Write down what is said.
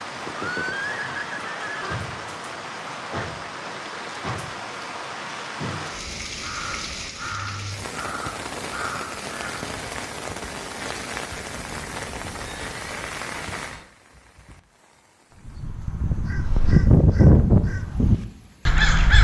(no speech)